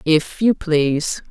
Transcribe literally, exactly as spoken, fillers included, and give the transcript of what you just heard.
If you please.